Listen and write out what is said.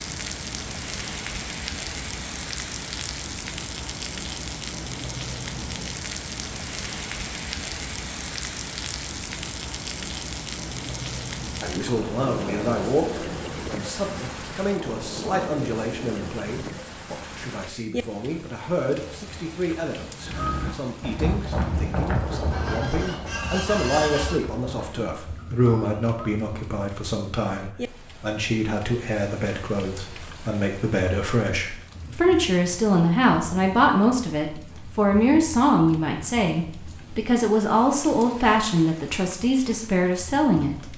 It was all lovely, and I walked, when suddenly, coming to a slight undulation in the plain, what should I see before me but a herd of 63 elephants, some eating, some thinking, some romping, and some lying asleep on the soft turf. The room had not been occupied for some time, and she'd had to air the bedclothes and make the bed afresh. Furniture is still in the house, and I bought most of it, for a mere song, you might say, because it was all so old-fashioned that the trustees despaired of selling it.